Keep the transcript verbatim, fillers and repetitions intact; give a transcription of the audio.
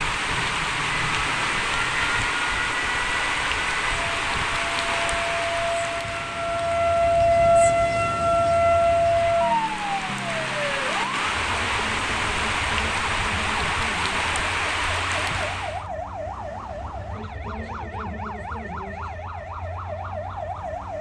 (no speech)